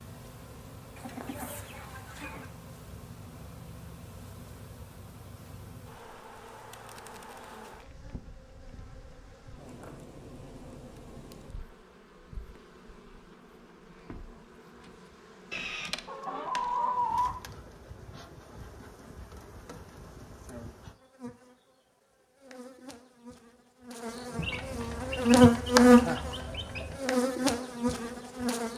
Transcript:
(no speech)